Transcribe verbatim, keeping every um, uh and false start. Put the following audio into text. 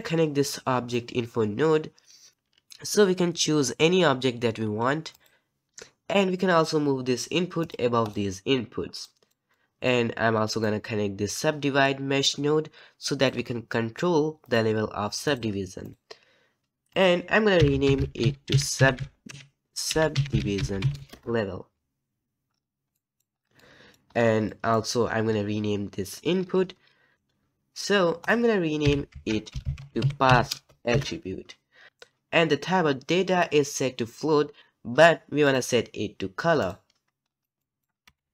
connect this object info node. So we can choose any object that we want, and we can also move this input above these inputs. And I'm also going to connect this subdivide mesh node so that we can control the level of subdivision. And I'm going to rename it to sub subdivision level. And also I'm going to rename this input. So I'm going to rename it to pass attribute. And the type of data is set to float, but we want to set it to color.